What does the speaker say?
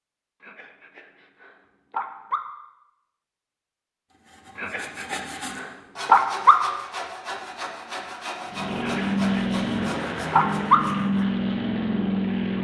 (no speech)